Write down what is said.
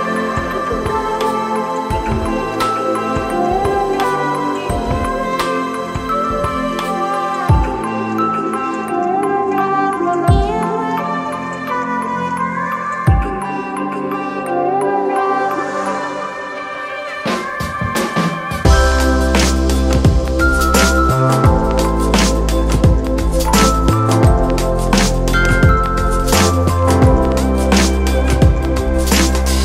(no speech)